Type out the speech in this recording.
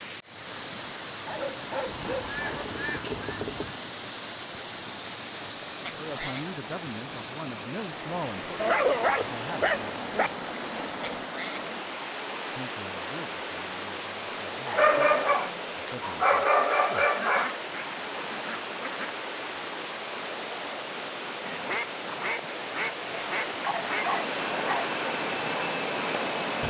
They are planning the government of one of no small importance, perhaps Nova Scotia. Thinking will become